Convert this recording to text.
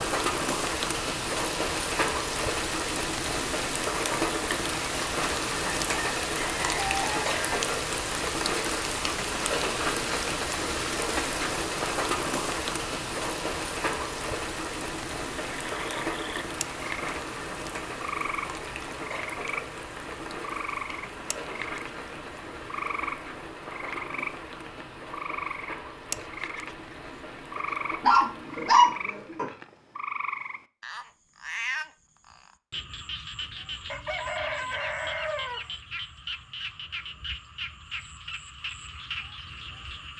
(no speech)